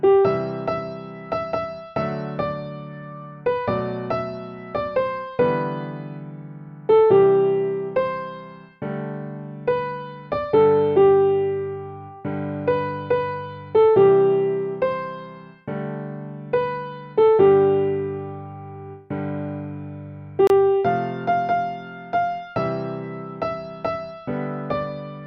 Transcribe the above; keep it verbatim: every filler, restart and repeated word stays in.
(no speech)